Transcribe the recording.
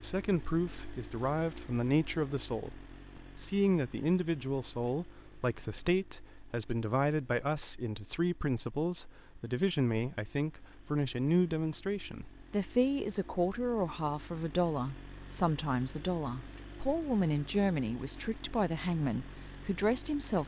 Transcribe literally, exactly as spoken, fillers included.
The second proof is derived from the nature of the soul, seeing that the individual soul, like the state, has been divided by us into three principles. The division may, I think, furnish a new demonstration. The fee is a quarter or half of a dollar, sometimes a dollar. A poor woman in Germany was tricked by the hangman, who dressed himself